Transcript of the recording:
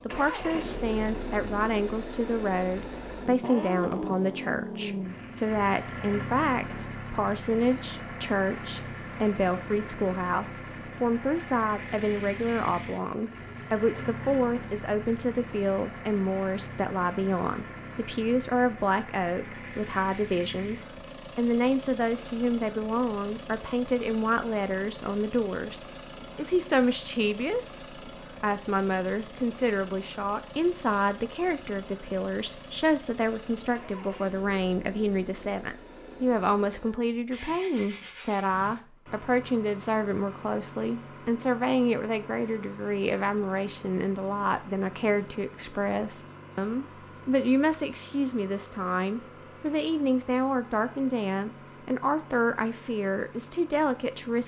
The parsonage stands at right angles to the road, facing down upon the church, so that, in fact, parsonage, church, and belfried schoolhouse form 3 sides of an irregular oblong, of which the 4th is open to the fields and moors that lie beyond. The pews are of black oak, with high divisions, and the names of those to whom they belong are painted in white letters on the doors. "Is he so mischievous?" asked my mother, considerably shocked. Inside, the character of the pillars shows that they were constructed before the reign of Henry VII. "You have almost completed your painting," said I, approaching the observant more closely, and surveying it with a greater degree of admiration and delight than I cared to express. "But you must excuse me this time, for the evenings now are dark and damp, and Arthur, I fear, is too delicate to risk